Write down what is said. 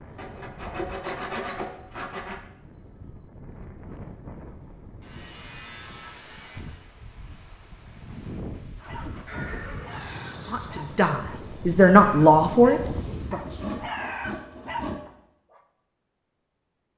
Ought to die. Is there not law for it? But you...